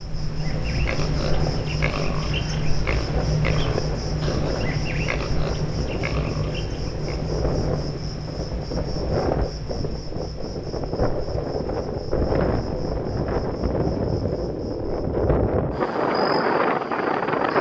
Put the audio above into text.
(no speech)